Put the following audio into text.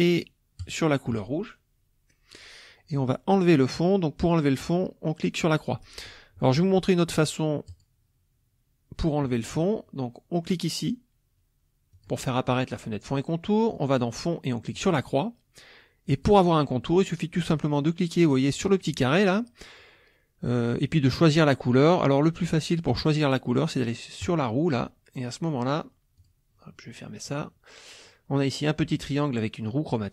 et sur la couleur rouge. Et on va enlever le fond. Donc pour enlever le fond, on clique sur la croix. Alors je vais vous montrer une autre façon pour enlever le fond. Donc on clique ici pour faire apparaître la fenêtre fond et contour. On va dans fond et on clique sur la croix. Et pour avoir un contour, il suffit tout simplement de cliquer, vous voyez, sur le petit carré là. Et puis de choisir la couleur. Alors le plus facile pour choisir la couleur, c'est d'aller sur la roue là. Et à ce moment-là, je vais fermer ça. On a ici un petit triangle avec une roue chromatique.